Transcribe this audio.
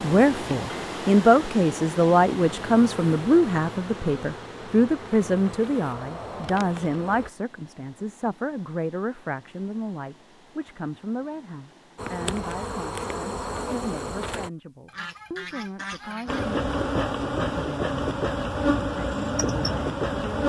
Wherefore, in both cases the light which comes from the blue half of the paper through the prism to the eye does, in like circumstances, suffer a greater refraction than the light which comes from the red half, and by consequence is more refrangible.